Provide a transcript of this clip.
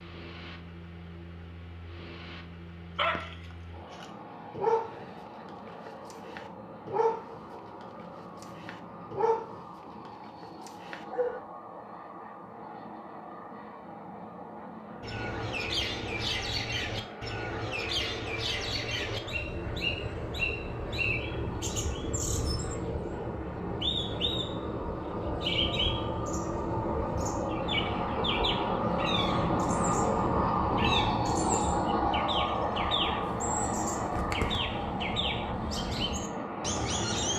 (no speech)